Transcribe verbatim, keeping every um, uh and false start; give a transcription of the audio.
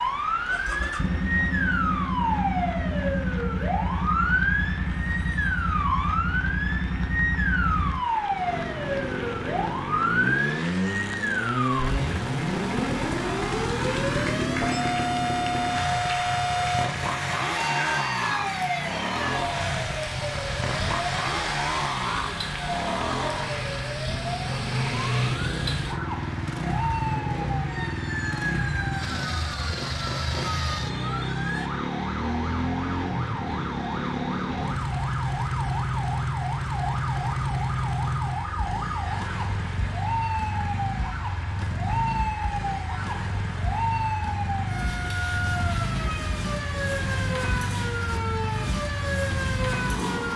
(no speech)